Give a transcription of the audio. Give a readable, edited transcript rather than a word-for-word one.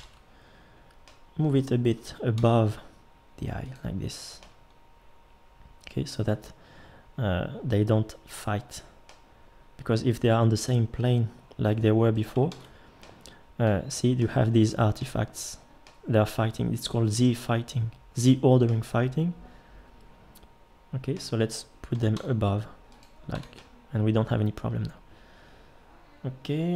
move it a bit above the eye like this. Okay, so that they don't fight, because if they are on the same plane like they were before, see, you have these artifacts, they are fighting. It's called Z fighting, Z ordering fighting. Okay, so let's put them above, like, and we don't have any problem now. Okay.